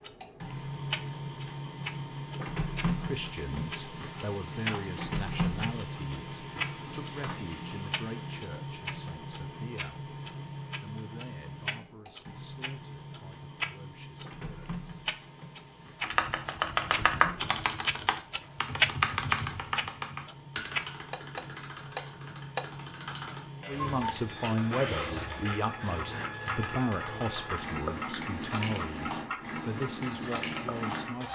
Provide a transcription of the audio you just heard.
Christians, there were various nationalities, took refuge in the great church of St. Sophia, and were there barbarously slaughtered by the ferocious Turks. Three months of fine weather was to the utmost the barrack hospital of Scutari, for this is what Florence Nightingale